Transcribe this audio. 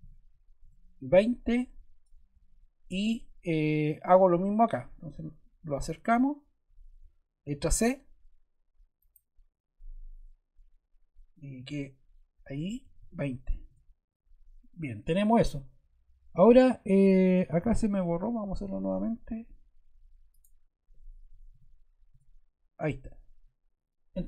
20 y hago lo mismo acá. Entonces lo acercamos, letra C, y que ahí 20. Bien, tenemos eso. Ahora acá se me borró, vamos a hacerlo nuevamente. Ahí está.